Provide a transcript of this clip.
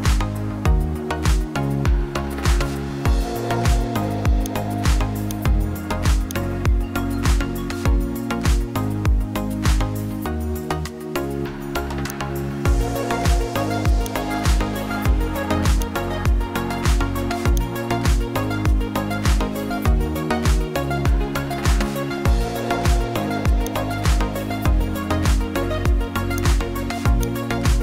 (no speech)